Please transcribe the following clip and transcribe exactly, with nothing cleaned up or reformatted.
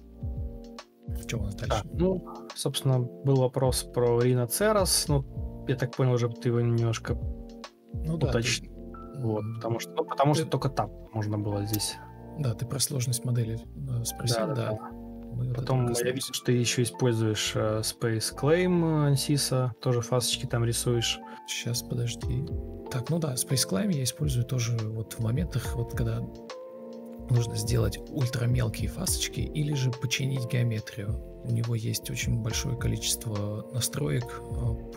Что у нас дальше? Да, ну, собственно, был вопрос про Rhinoceros. Ну, я так понял, уже ты его немножко ну, уточнил. Да, ты... Вот, потому что, ну, потому ты... что только там можно было здесь. Да, ты про сложность модели спросил, да. да. да. Потом я вижу, что ты еще используешь uh, Space Claim Ansys, тоже фасочки там рисуешь. Сейчас, подожди. Так, ну да, Space Claim я использую тоже вот в моментах, вот когда нужно сделать ультрамелкие фасочки или же починить геометрию. У него есть очень большое количество настроек